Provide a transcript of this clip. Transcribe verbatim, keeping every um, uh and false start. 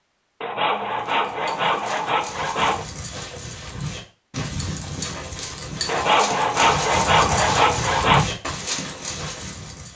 (no speech)